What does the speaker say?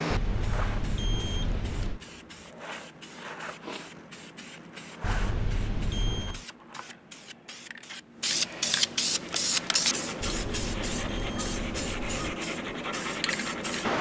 (no speech)